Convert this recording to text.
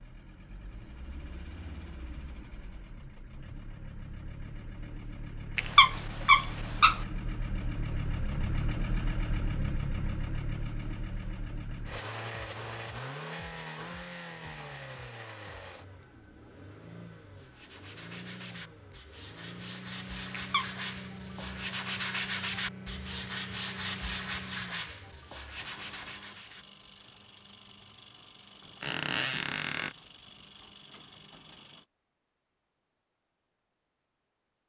(no speech)